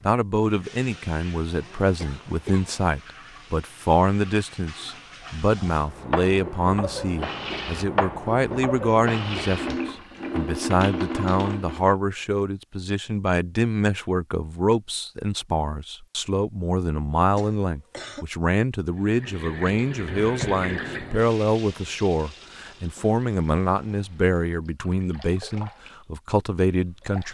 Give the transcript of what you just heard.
Not a boat of any kind was at present within sight, but far in the distance, Budmouth lay upon the sea, as it were quietly regarding his efforts, and beside the town the harbor showed its position by a dim meshwork of ropes and spars, a slope more than a mile in length, which ran to the ridge of a range of hills lying parallel with the shore, and forming a monotonous barrier between the basin of cultivated country